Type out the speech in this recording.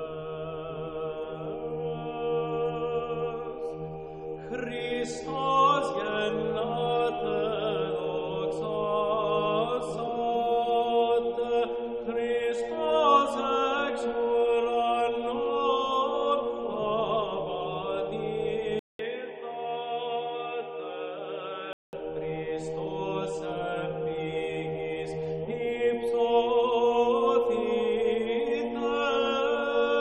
(no speech)